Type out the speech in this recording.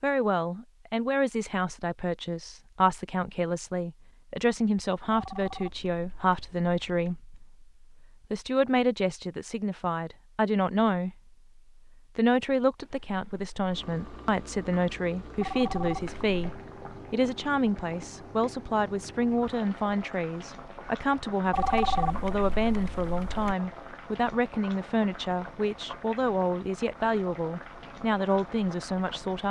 "Very well. And where is this house that I purchase?" asked the Count carelessly, addressing himself half to Bertuccio, half to the notary. The steward made a gesture that signified, "I do not know." The notary looked at the Count with astonishment. "Right," said the notary, who feared to lose his fee. "It is a charming place, well supplied with spring water and fine trees, a comfortable habitation, although abandoned for a long time, without reckoning the furniture, which, although old, is yet valuable, now that old things are so much sought